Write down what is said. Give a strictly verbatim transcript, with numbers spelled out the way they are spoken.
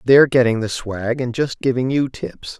They're getting the swag and just giving you tips.